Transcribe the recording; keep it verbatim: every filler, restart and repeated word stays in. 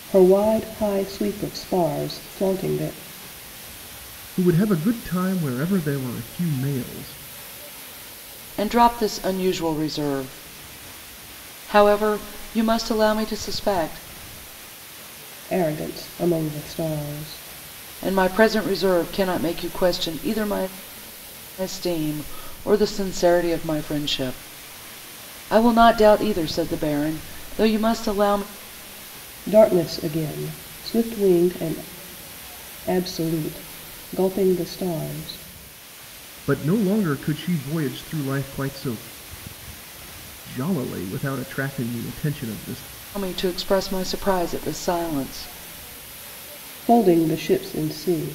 her wide, high sweep of spars flaunting it. Who would have a good time wherever there were a few males. And drop this unusual reserve. However, you must allow me to suspect arrogance among the stars. And my present reserve cannot make you question either my esteem or the sincerity of my friendship. I will not doubt either, said the Baron, though you must allow me. Darkness again, swift-winged and absolute, gulping the stars. But no longer could she voyage through life quite so jollily without attracting the attention of this. Allow me to express my surprise at this silence. Folding the ships in sea.